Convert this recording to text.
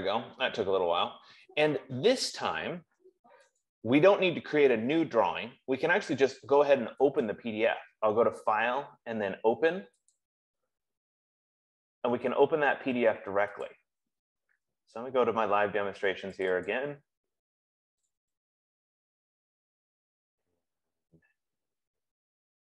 go. That took a little while. And this time, we don't need to create a new drawing. We can actually just go ahead and open the PDF. I'll go to File and then Open. And we can open that PDF directly. So let me go to my live demonstrations here again.